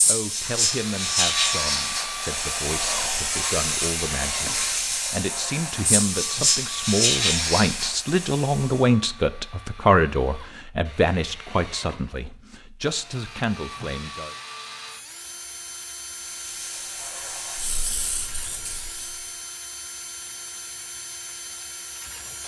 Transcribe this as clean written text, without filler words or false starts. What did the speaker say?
"Oh, tell him and have some," said the voice that had begun all the magic, and it seemed to him that something small and white slid along the wainscot of the corridor and vanished quite suddenly, just as a candle flame does.